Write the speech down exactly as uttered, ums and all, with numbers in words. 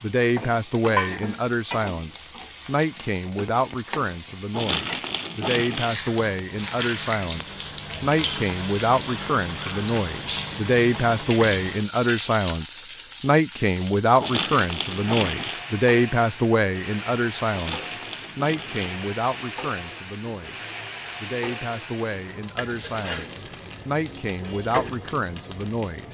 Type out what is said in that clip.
The day passed away in utter silence. Night came without recurrence of the noise. The day passed away in utter silence. Night came without recurrence of the noise. The day passed away in utter silence. Night came without recurrence of the noise. The day passed away in utter silence. Night came without recurrence of the noise. The day passed away in utter silence. Night came without recurrence of the noise.